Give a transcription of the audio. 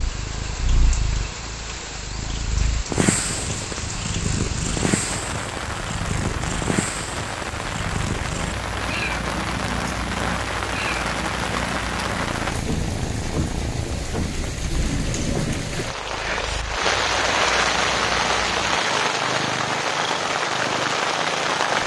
(no speech)